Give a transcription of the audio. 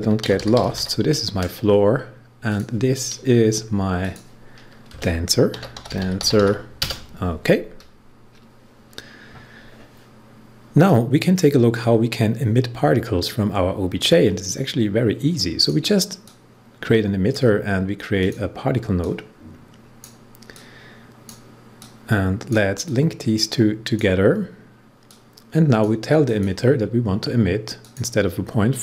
Don't get lost. So this is my floor and this is my dancer. Okay. Now we can take a look how we can emit particles from our OBJ, and this is actually very easy. So we just create an emitter and we create a particle node. And let's link these two together. And now we tell the emitter that we want to emit, instead of a point,